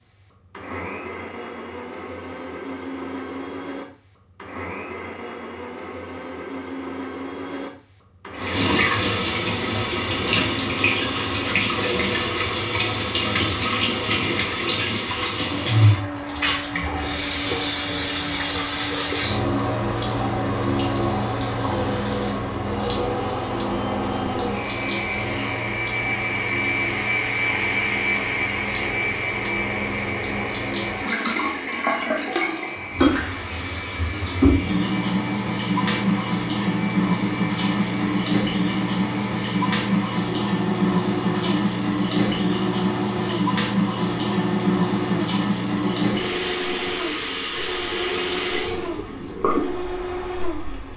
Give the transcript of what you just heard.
(no speech)